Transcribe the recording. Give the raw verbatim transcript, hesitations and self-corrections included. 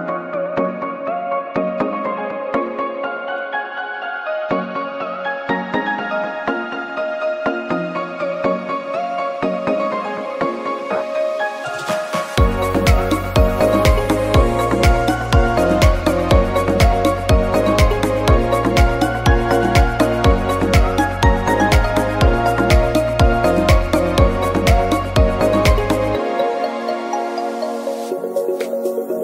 (no speech)